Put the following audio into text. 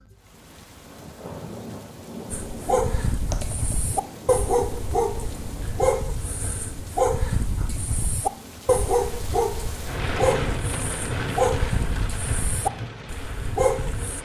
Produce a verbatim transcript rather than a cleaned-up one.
(no speech)